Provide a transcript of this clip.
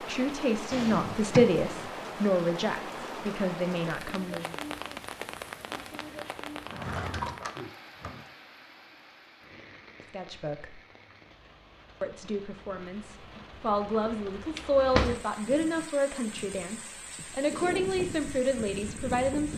True taste is not fastidious, nor rejects, because they may not come with. Sketchbook. For its due performance, fall gloves a little soiled was thought good enough for a country dance, and accordingly some fruited ladies provided themselves